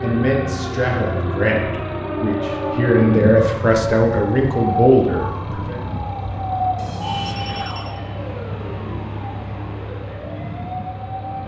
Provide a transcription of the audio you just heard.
An immense strata of granite, which here and there thrust out a wrinkled boulder.